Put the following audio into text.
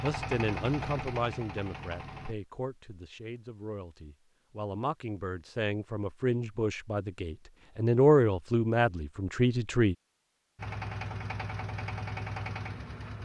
Thus did an uncompromising Democrat pay court to the shades of royalty, while a mockingbird sang from a fringe bush by the gate, and an oriole flew madly from tree to tree.